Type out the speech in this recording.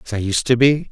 as I used to be.